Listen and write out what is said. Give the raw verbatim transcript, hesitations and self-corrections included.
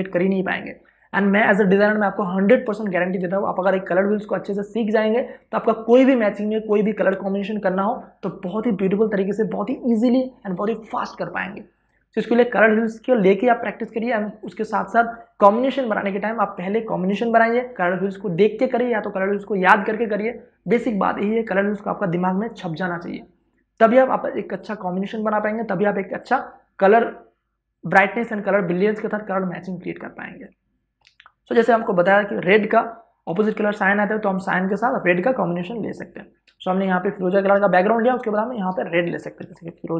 कर ही नहीं पाएंगे। एंड मैं एज अ डिजाइनर मैं आपको हंड्रेड परसेंट गारंटी देता हूँ, आप अगर एक कलर व्हील्स को अच्छे से सीख जाएंगे तो आपका कोई भी मैचिंग में कोई भी कलर कॉम्बिनेशन करना हो तो बहुत ही ब्यूटीफुल तरीके से, बहुत ही ईजिली एंड बहुत ही फास्ट कर पाएंगे। तो इसके लिए कलर व्हील्स को लेके आप प्रैक्टिस करिए एंड उसके साथ साथ कॉम्बिनेशन बनाने के टाइम आप पहले कॉम्बिनेशन बनाइए, कलर व्हील्स को देख के करिए या तो कलर व्हील्स को याद करके करिए। बेसिक बात यही है, कलर व्हील्स को आपका दिमाग में छप जाना चाहिए, तभी आप, आप एक अच्छा कॉम्बिनेशन बना पाएंगे, तभी आप एक अच्छा colour brightness and colour brilliance के साथ कलर मैचिंग क्रिएट कर पाएंगे। तो जैसे हमको बताया कि रेड का ऑपोजिट कलर साइन आता है तो हम साइन के साथ रेड का कॉम्बिनेशन ले सकते हैं। सो हमने यहाँ पे फिरोजा कलर का बैकग्राउंड लिया, उसके बाद हम यहाँ पे रेड ले सकते हैं, जैसे कि फिरोजा